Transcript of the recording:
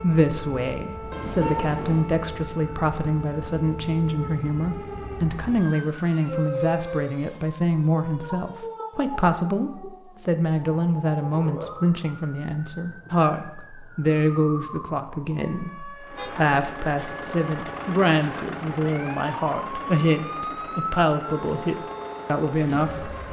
"This way," said the captain, dexterously profiting by the sudden change in her humor, and cunningly refraining from exasperating it by saying more himself. "Quite possible," said Magdalen, without a moment's flinching from the answer. "Hark! There goes the clock again. 7:30. Granted, with all my heart. A hint. A palpable hint." "That will be enough,"